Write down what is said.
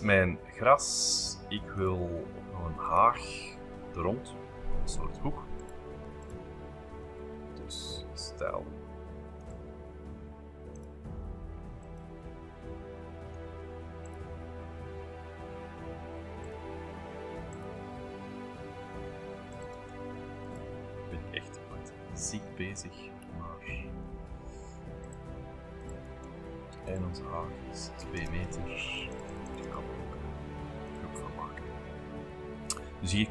Mijn gras, ik wil nog een haag er rond, een soort hoek. Dus stijl. Ben ik echt ziek bezig, maar... En onze haag is 2 meter. Daar kan ik ook een groep van maken. Dus hier